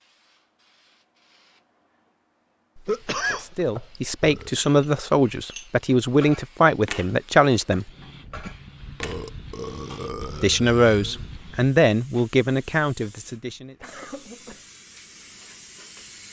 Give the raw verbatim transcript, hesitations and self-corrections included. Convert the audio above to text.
Still he spake to some of the soldiers, that he was willing to fight with him that challenged them. Sedition arose, and then we'll give an account of the sedition itself.